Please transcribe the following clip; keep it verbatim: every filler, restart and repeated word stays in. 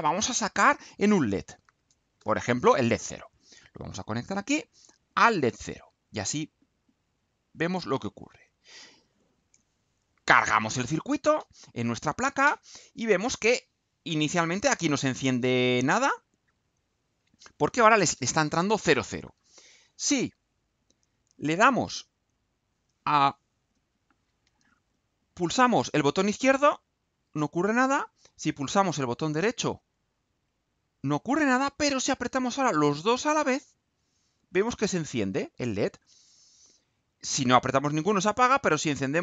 vamos a sacar en un L E D. Por ejemplo, el L E D cero. Lo vamos a conectar aquí al L E D cero. Y así vemos lo que ocurre. Cargamos el circuito en nuestra placa y vemos que inicialmente aquí no se enciende nada, porque ahora le está entrando cero cero. Si le damos a... pulsamos el botón izquierdo, no ocurre nada. Si pulsamos el botón derecho, no ocurre nada, pero si apretamos ahora los dos a la vez, vemos que se enciende el L E D. Si no apretamos ninguno se apaga, pero si encendemos